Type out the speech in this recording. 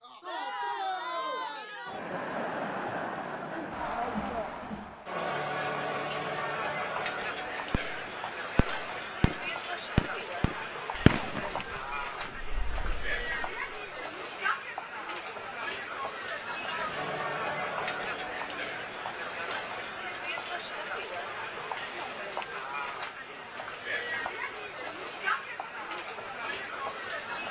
(no speech)